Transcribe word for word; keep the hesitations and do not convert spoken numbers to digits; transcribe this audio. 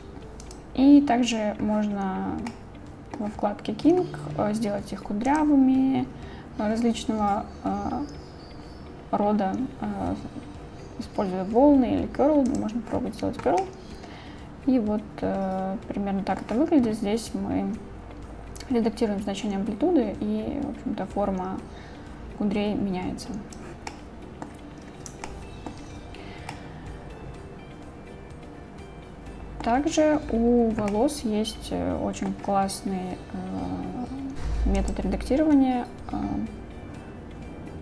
И также можно во вкладке King сделать их кудрявыми, различного рода, используя волны или curl. Можно пробовать сделать curl. И вот примерно так это выглядит. Здесь мы редактируем значение амплитуды, и, в общем-то, форма кудрей меняется. Также у волос есть очень классный э, метод редактирования.